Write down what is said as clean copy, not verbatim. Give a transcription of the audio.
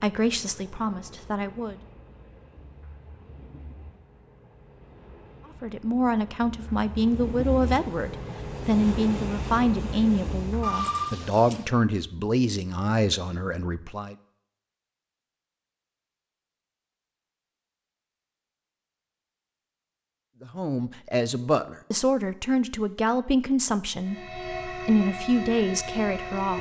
I graciously promised that I would. I offered it more on account of my being the widow of Edward than in being the refined and amiable Laura. The dog turned his blazing eyes on her and replied, "The home as a butler." Disorder turned to a galloping consumption, and in a few days carried her off.